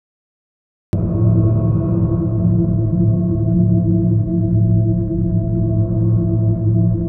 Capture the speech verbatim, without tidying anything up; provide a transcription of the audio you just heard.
(no speech)